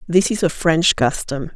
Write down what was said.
This is a French custom.